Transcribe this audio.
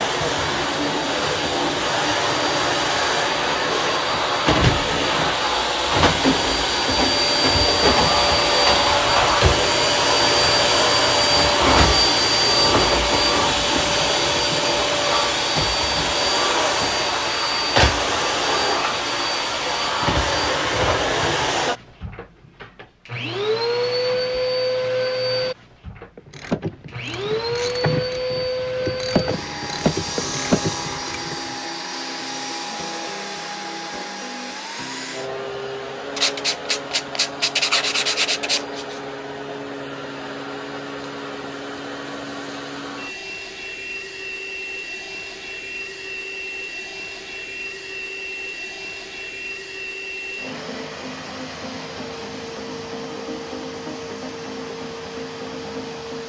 (no speech)